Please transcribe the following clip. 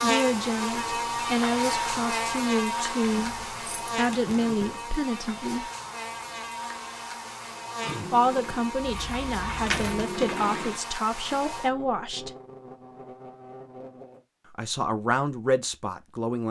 Dear Janet, and I was cross to you too, added Millie penitently. All the company china had been lifted off its top shelf and washed. I saw a round red spot glowing like